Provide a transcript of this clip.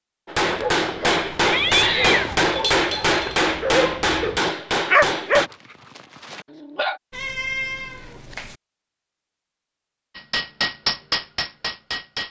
(no speech)